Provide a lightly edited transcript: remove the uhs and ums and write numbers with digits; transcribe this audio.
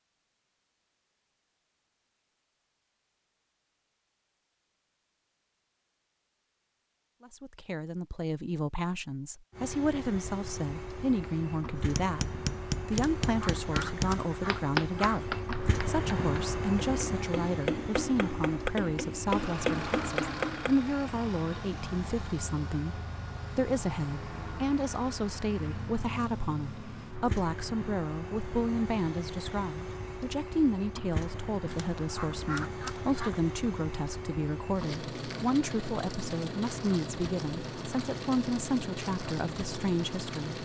Less with care than the play of evil passions. As he would have himself said, any greenhorn could do that. The young planter's horse had gone over the ground at a gallop. Such a horse, and just such a rider, were seen upon the prairies of southwestern Texas in the year of our Lord 1850-something. There is a head, and as also stated, with a hat upon it, a black sombrero with bullion band as described, rejecting many tales told of the headless horseman, most of them too grotesque to be recorded. One truthful episode must needs be given, since it forms an essential chapter of this strange history.